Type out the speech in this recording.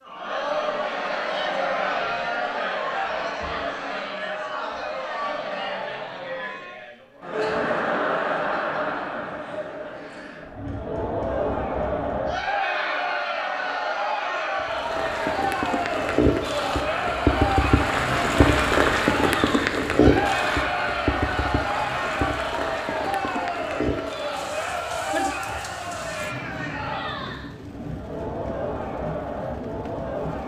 (no speech)